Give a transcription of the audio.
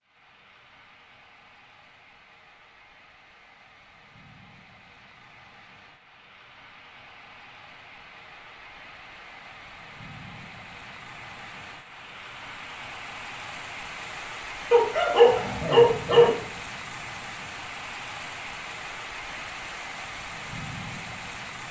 (no speech)